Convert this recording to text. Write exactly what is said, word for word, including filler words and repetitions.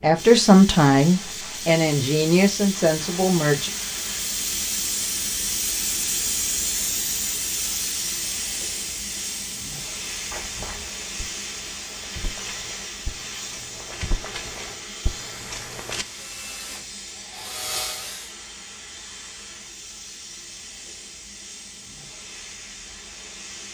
After some time, an ingenious and sensible merchant